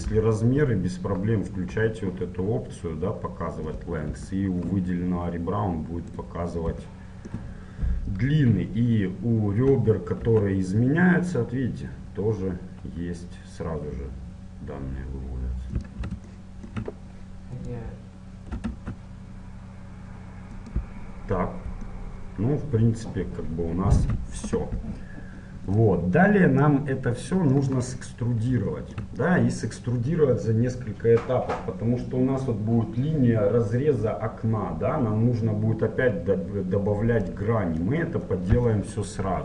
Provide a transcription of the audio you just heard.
Если размеры без проблем, включайте вот эту опцию, да, показывать length, и у выделенного ребра он будет показывать длины. И у ребер, которые изменяются, вот видите, тоже есть сразу же данные выводятся. Так, ну в принципе как бы у нас все. Вот, далее нам это все нужно сэкструдировать, да, и сэкструдировать за несколько этапов, потому что у нас вот будет линия разреза окна, да, нам нужно будет опять добавлять грани, мы это поделаем все сразу.